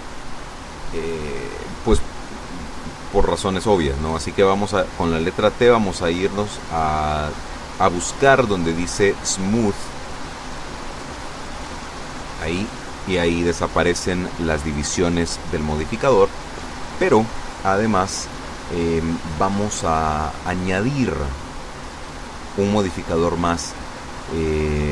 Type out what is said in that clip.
pues por razones obvias, ¿no? Así que con la letra T vamos a irnos a buscar donde dice smooth, ahí, y ahí desaparecen las divisiones del modificador, pero además vamos a añadir un modificador más